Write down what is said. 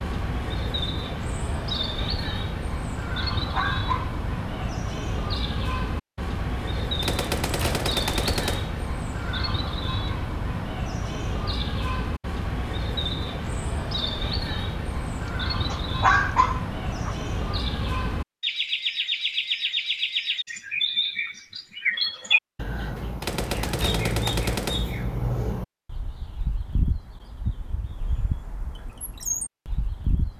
(no speech)